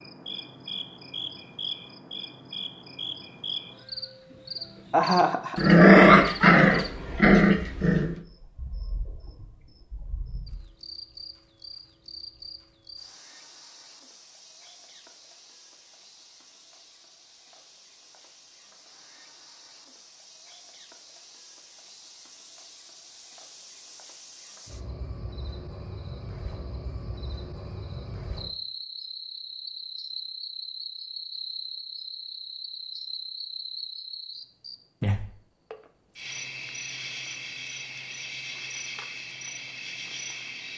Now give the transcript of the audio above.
Ya.